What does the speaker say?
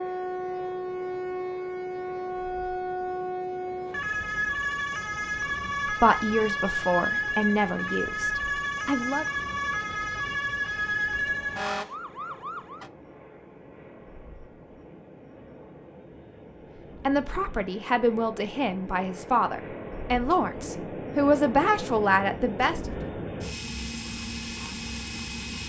Bought years before and never used. I've loved... And the property had been willed to him by his father, and Lawrence, who was a bashful lad at the best of